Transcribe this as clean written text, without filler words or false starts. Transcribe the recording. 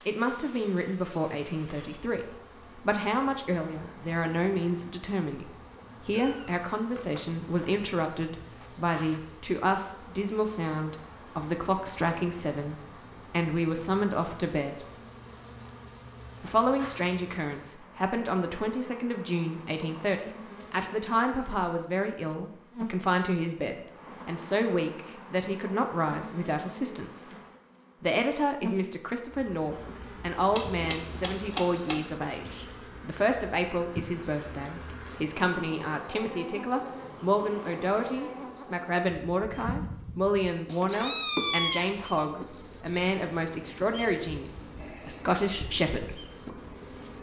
It must have been written before 1833, but how much earlier there are no means of determining. Here our conversation was interrupted by the, to us, dismal sound of the clock striking 7, and we were summoned off to bed. The following strange occurrence happened on the 22nd of June, 1830. At the time Papa was very ill, confined to his bed, and so weak that he could not rise without assistance. The editor is Mr. Christopher North, an old man 74 years of age. The 1st of April is his birthday. His company are Timothy Tickler, Morgan O'Doherty, Macrabin Mordecai, Mullion Warnell, and James Hogg, a man of most extraordinary genius, a Scottish shepherd.